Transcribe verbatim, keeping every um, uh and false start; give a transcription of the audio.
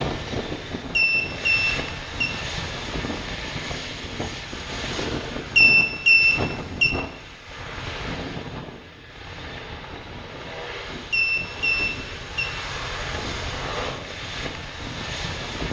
(no speech)